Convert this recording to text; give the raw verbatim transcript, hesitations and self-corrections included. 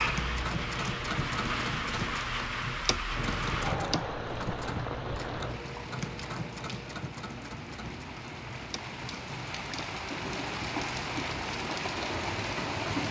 (no speech)